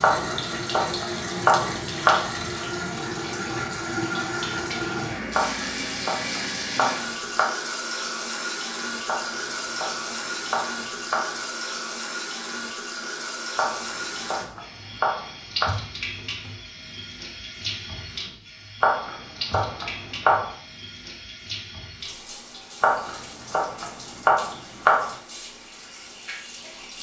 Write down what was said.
(no speech)